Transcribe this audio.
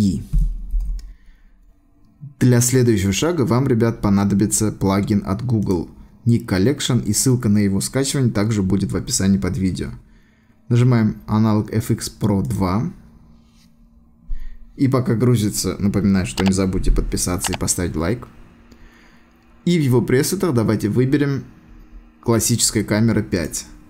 И для следующего шага вам, ребят, понадобится плагин от Google Nick Collection, и ссылка на его скачивание также будет в описании под видео. Нажимаем аналог FX Pro 2. И пока грузится, напоминаю, что не забудьте подписаться и поставить лайк. И в его пресетах давайте выберем классическая камера 5.